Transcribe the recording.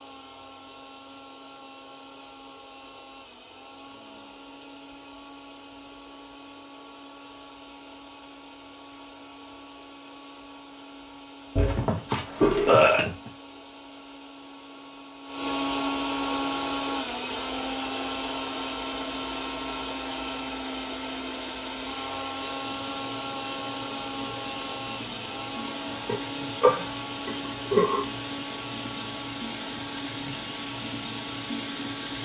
(no speech)